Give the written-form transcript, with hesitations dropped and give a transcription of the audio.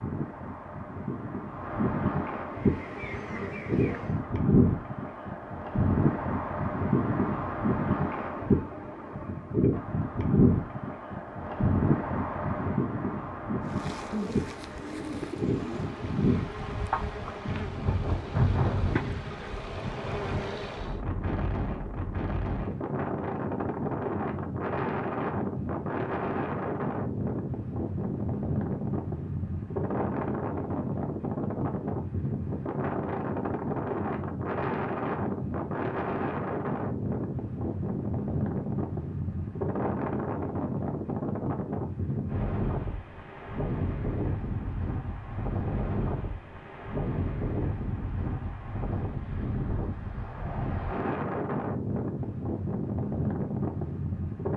(no speech)